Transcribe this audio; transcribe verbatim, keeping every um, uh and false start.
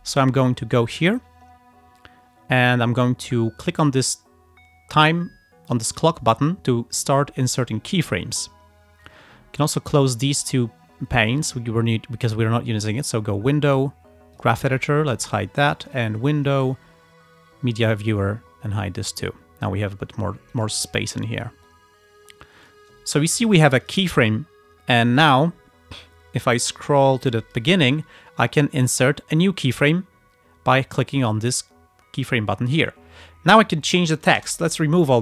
So I'm going to go here and I'm going to click on this time, on this clock button to start inserting keyframes. You can also close these two panes we were need, because we're not using it. So go Window, Graph Editor, let's hide that, and Window, Media Viewer, and hide this too. Now we have a bit more, more space in here. So we see we have a keyframe, and now if I scroll to the beginning, I can insert a new keyframe by clicking on this keyframe button here. Now I can change the text. Let's remove all